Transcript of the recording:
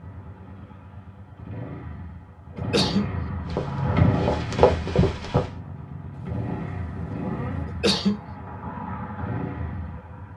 (no speech)